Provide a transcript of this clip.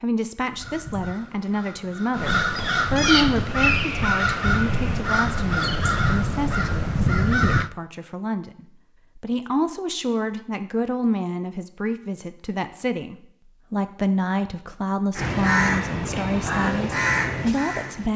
Having dispatched this letter and another to his mother, Ferdinand repaired to the Tower to communicate to Glastonbury the necessity of his immediate departure for London. But he also assured that good old man of his brief visit to that city. Like the night of cloudless climes and starry skies, and all that's